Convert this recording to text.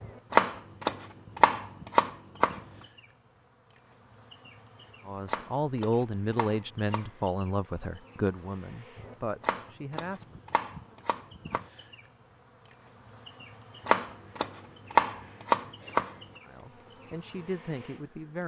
Caused all the old and middle-aged men to fall in love with her, good woman, but she had asthma. And she did think it would be very